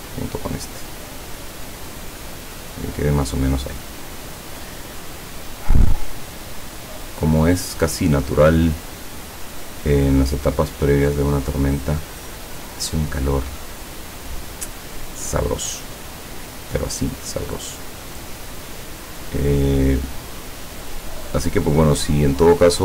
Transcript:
junto con este, que quede más o menos ahí. Como es casi natural en las etapas previas de una tormenta, hace un calor sabroso, pero así sabroso. Así que pues bueno, si en todo caso